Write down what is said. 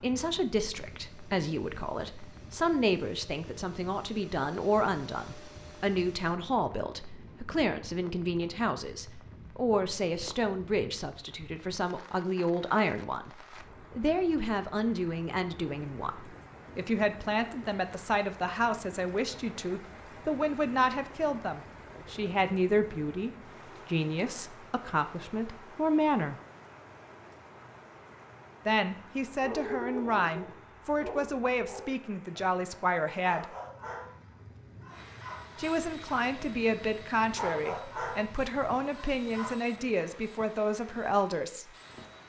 In such a district, as you would call it, some neighbors think that something ought to be done or undone. A new town hall built, a clearance of inconvenient houses, or, say, a stone bridge substituted for some ugly old iron one. There you have undoing and doing in one. If you had planted them at the side of the house as I wished you to, the wind would not have killed them. She had neither beauty, genius, accomplishment, nor manner. Then he said to her in rhyme, for it was a way of speaking the jolly squire had. She was inclined to be a bit contrary, and put her own opinions and ideas before those of her elders.